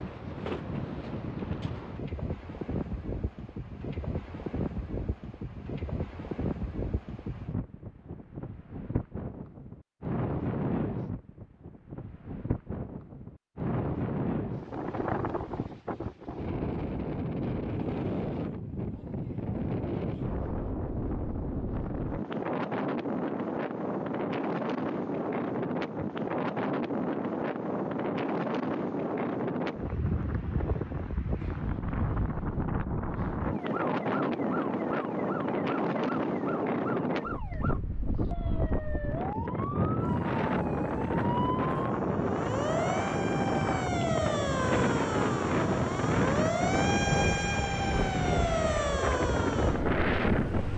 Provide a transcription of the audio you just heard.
(no speech)